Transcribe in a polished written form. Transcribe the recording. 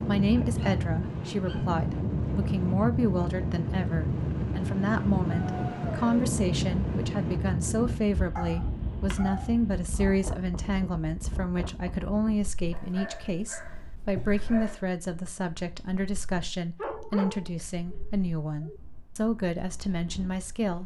"My name is Edra," she replied, looking more bewildered than ever, and from that moment, the conversation, which had begun so favorably, was nothing but a series of entanglements from which I could only escape in each case by breaking the threads of the subject under discussion and introducing a new one. So good as to mention my skill,